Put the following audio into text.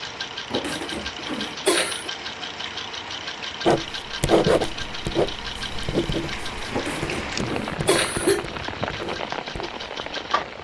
(no speech)